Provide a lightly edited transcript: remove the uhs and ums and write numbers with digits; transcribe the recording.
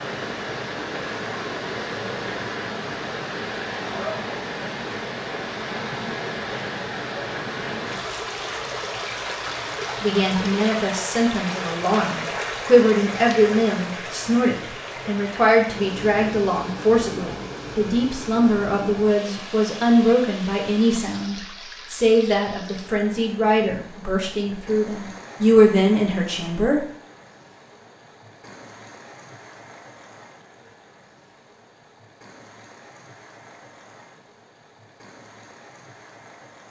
began to manifest symptoms of alarm, quivered in every limb, snorted, and required to be dragged along forcibly. The deep slumber of the woods was unbroken by any sound, save that of the frenzied rider bursting through them. "You were then in her chamber?"